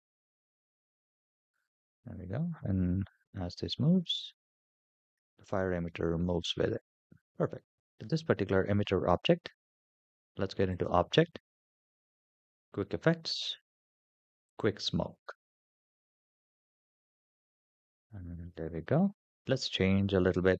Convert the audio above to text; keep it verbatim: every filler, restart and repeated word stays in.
There we go. And as this moves, the fire emitter moves with it. Perfect. To this particular emitter object, let's get into Object, Quick Effects, Quick Smoke. And there we go. Let's change a little bit